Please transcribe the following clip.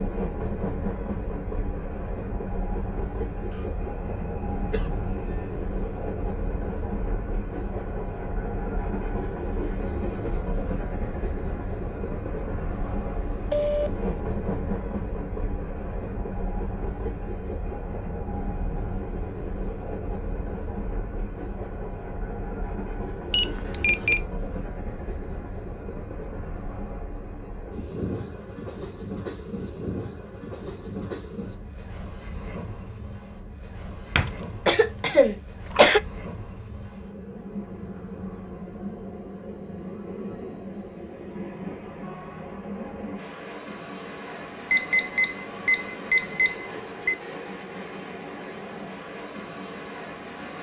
(no speech)